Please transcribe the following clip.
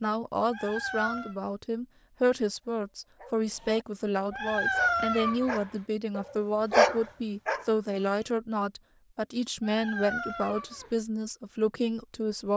Now all those round about him heard his words, for he spake with a loud voice, and they knew what the bidding of the wardship would be, so they loitered not, but each man went about his business of looking to his